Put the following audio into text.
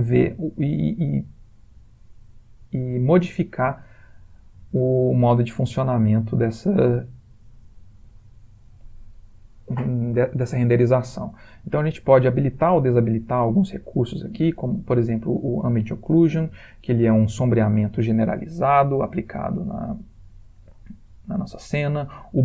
ver e modificar o modo de funcionamento dessa renderização. Então a gente pode habilitar ou desabilitar alguns recursos aqui, como por exemplo o Ambient Occlusion, que ele é um sombreamento generalizado aplicado na nossa cena, o